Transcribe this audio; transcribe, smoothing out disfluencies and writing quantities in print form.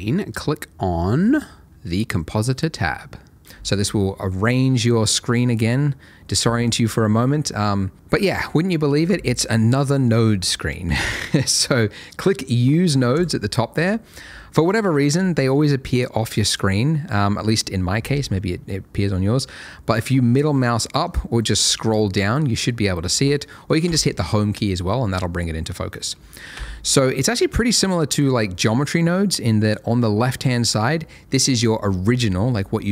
click on the Compositor tab. So this will arrange your screen again, disorient you for a moment. But yeah, wouldn't you believe it? It's another node screen. So click Use Nodes at the top there. For whatever reason, they always appear off your screen, at least in my case, maybe it appears on yours. But if you middle mouse up or just scroll down, you should be able to see it. Or you can just hit the home key as well, and that'll bring it into focus. So it's actually pretty similar to like geometry nodes in that on the left-hand side, this is your original, like what you